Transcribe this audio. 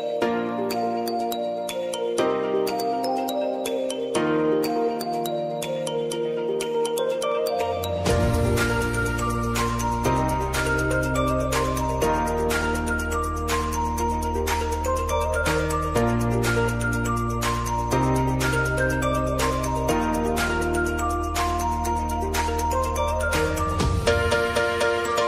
(no speech)